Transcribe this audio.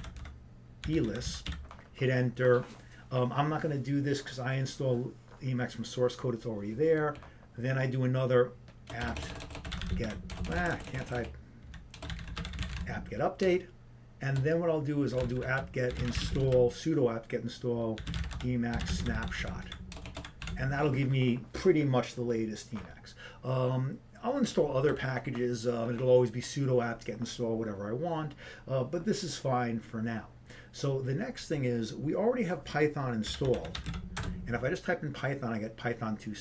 ELIS, hit enter. I'm not going to do this because I install Emacs from source code. It's already there. Then I do another apt get, can't type, apt get update. And then what I'll do is I'll do apt get install, sudo apt get install Emacs snapshot. And that'll give me pretty much the latest Emacs. I'll install other packages, and it'll always be sudo apt get install whatever I want, but this is fine for now. So the next thing is we already have Python installed, and if I just type in Python, I get Python 2.